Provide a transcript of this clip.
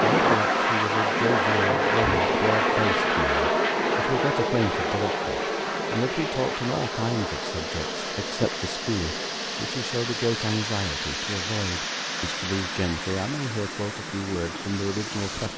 recollect he was a jovial, old, broad-faced man, that we got acquainted directly, and that we talked on all kinds of subjects, except the school, which he showed a great anxiety to avoid. As to these gentry, I may here quote a few words from the original preface